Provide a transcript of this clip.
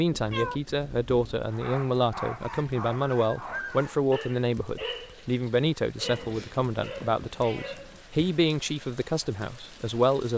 Meantime, Yaquita, her daughter, and the young mulatto, accompanied by Manuel, went for a walk in the neighborhood, leaving Benito to settle with the commandant about the tolls, he being chief of the custom house, as well as